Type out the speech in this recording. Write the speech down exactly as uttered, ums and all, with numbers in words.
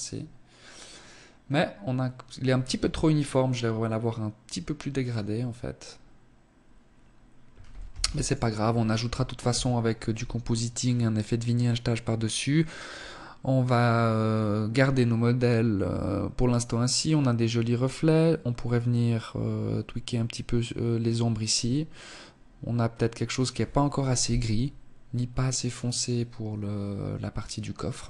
ici. Mais on a, il est un petit peu trop uniforme, je devrais l'avoir un petit peu plus dégradé en fait. Mais c'est pas grave, on ajoutera de toute façon avec du compositing, un effet de vignettage par-dessus. On va euh, garder nos modèles euh, pour l'instant ainsi, on a des jolis reflets, on pourrait venir euh, tweaker un petit peu euh, les ombres ici. On a peut-être quelque chose qui n'est pas encore assez gris, ni pas assez foncé pour le, la partie du coffre.